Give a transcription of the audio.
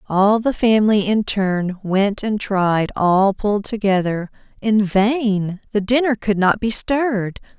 All the family in turn went and tried, all pulled together. In vain! The dinner could not be stirred.